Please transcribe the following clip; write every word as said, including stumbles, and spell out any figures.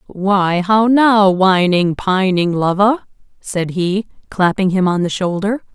"Why, how now, whining, pining lover?" said he, clapping him on the shoulder.